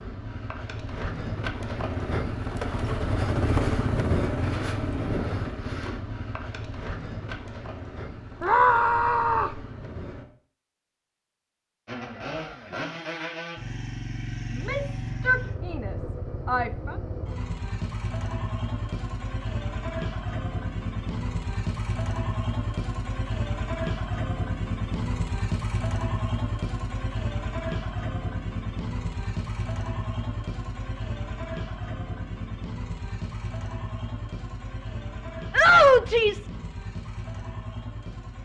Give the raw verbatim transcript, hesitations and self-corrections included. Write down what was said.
I found Oh, jeez!